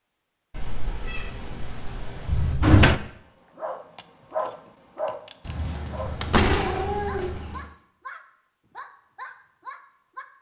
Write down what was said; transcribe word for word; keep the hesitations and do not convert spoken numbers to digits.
(no speech)